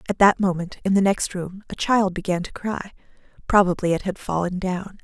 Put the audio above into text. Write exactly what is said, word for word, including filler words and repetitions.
At that moment, in the next room, a child began to cry. Probably it had fallen down.